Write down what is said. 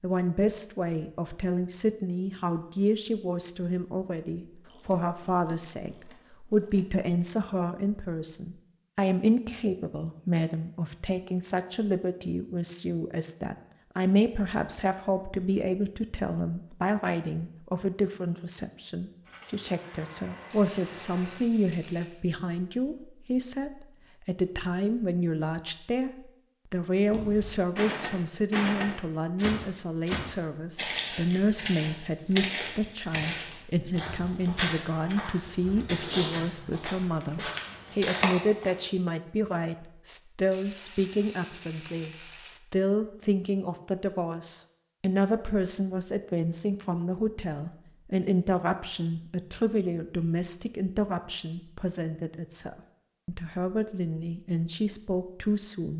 the one best way of telling Sydney how dear she was to him already, for her father's sake, would be to answer her in person. "I am incapable, madam, of taking such a liberty with you as that. I may perhaps have hoped to be able to tell him, by writing, of a different reception." She checked herself. "Was it something you had left behind you," he said, "at the time when you lodged there?" The railway service from Sydenham to London is a late service. The nursemaid had missed the child, and had come into the garden to see if she was with her mother. He admitted that she might be right, still speaking absently, still thinking of the divorce. Another person was advancing from the hotel. An interruption, a trivial domestic interruption, presented itself to Herbert Linley, and she spoke too soon.